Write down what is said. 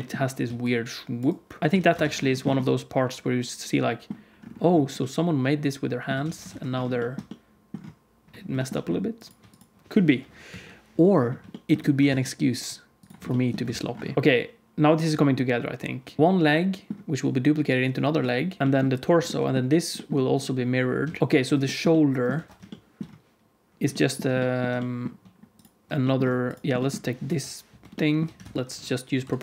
it has this weird whoop. I think that actually is one of those parts where you see like, oh, so someone made this with their hands and now it messed up a little bit. Could be. Or it could be an excuse for me to be sloppy. Okay, now this is coming together, I think. One leg, which will be duplicated into another leg, and then the torso, and then this will also be mirrored. Okay, so the shoulder is just another, yeah, let's take this thing. Let's just use proportion.